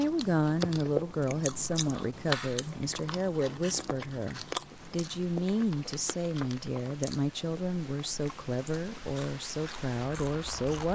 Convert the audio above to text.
they were gone, and the little girl had somewhat recovered, Mr. Harewood whispered her, "Did you mean to say, my dear, that my children were so clever, or so proud, or so what?"